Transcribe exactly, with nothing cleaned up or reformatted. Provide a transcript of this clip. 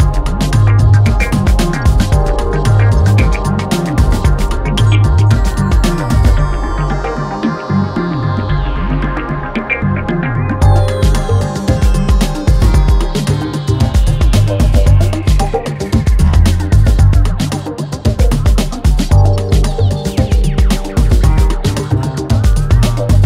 (no speech)